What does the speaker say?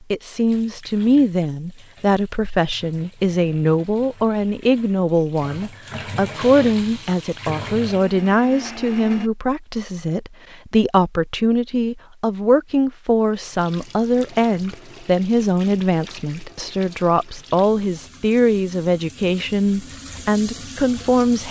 It seems to me, then, that a profession is a noble or an ignoble one, according as it offers or denies to him who practices it the opportunity of working for some other end than his own advancement. Drops all his theories of education and conforms